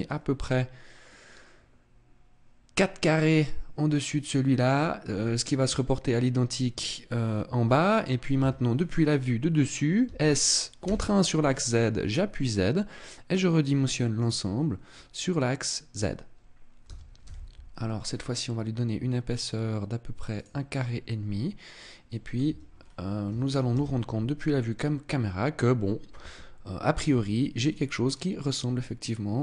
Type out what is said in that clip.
à peu près 4 carrés en dessus de celui-là, ce qui va se reporter à l'identique en bas. Et puis maintenant, depuis la vue de dessus, S contraint sur l'axe Z, j'appuie Z et je redimensionne l'ensemble sur l'axe Z. Alors cette fois-ci, on va lui donner une épaisseur d'à peu près 1,5 carré. Et puis, nous allons nous rendre compte depuis la vue caméra que, bon, a priori, j'ai quelque chose qui ressemble effectivement